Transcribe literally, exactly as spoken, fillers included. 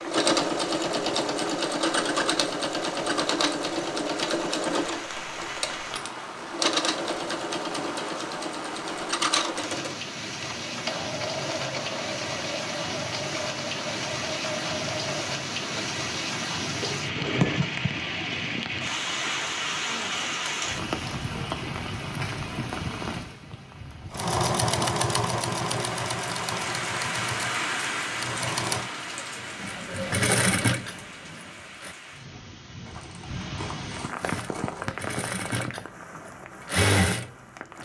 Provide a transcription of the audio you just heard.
(no speech)